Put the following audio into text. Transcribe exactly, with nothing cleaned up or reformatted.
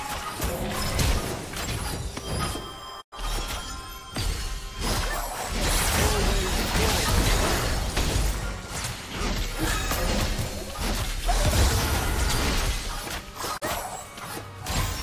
(no speech)